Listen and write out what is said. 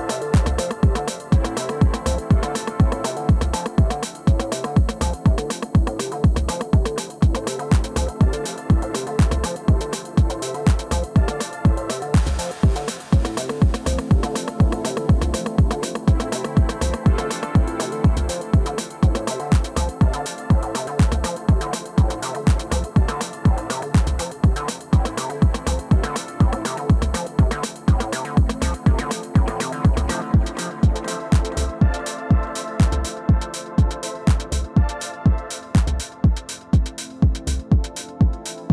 (no speech)